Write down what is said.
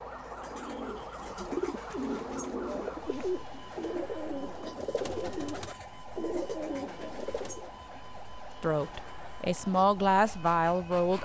throat. A small glass vial rolled